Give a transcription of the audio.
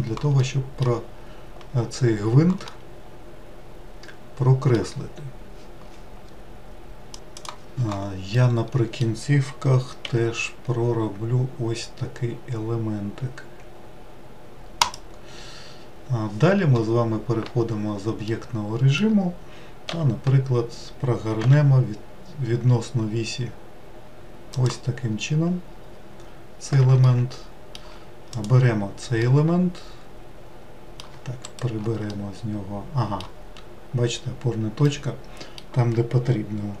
для того, щоб цей гвинт прокреслити. Я на прикінцівках теж пророблю ось такий елементик. Далі ми з вами переходимо з об'єктного режиму та, наприклад, прогорнемо відносно вісі ось таким чином цей елемент. Беремо цей елемент, так, приберемо з нього, ага, бачите, опорна точка, там де потрібно.